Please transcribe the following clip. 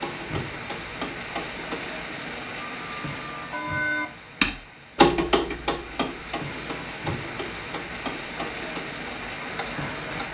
(no speech)